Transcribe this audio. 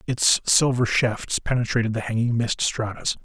its silver shafts penetrated the hanging mist stratas.